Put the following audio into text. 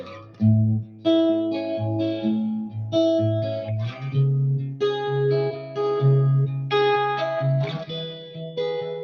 (no speech)